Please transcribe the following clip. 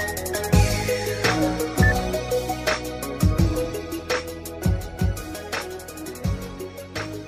(no speech)